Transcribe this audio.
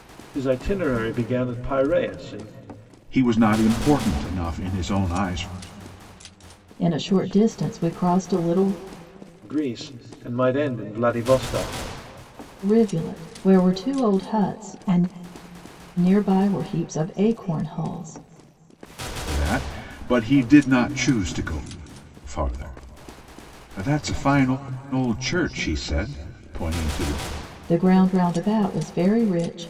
His itinerary began at Piraeus. He was not important enough in his own eyes. In a short distance we crossed a little Greece, and might end in Vladivostok. Rivulet, where were 2 old huts, and nearby were heaps of acorn hulls. That, but he did not choose to go farther. That's a fine old church, he said, pointing to the ground round about was very rich